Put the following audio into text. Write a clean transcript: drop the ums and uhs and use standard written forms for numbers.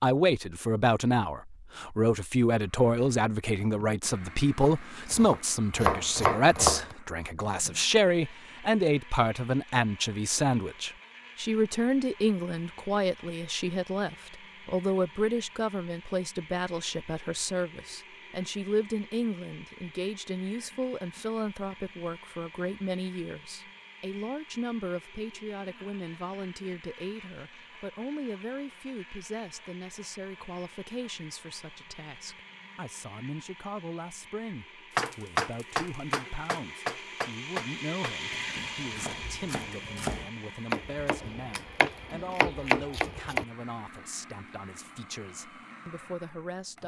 I waited for about an hour, wrote a few editorials advocating the rights of the people, smoked some Turkish cigarettes, drank a glass of sherry, and ate part of an anchovy sandwich. She returned to England quietly as she had left, although a British government placed a battleship at her service, and she lived in England, engaged in useful and philanthropic work for a great many years. A large number of patriotic women volunteered to aid her, but only a very few possessed the necessary qualifications for such a task. I saw him in Chicago last spring. Weighs about 200 pounds. You wouldn't know him. He is a timid-looking man with an embarrassed manner, and all the low cunning of an author stamped on his features. Before the harassed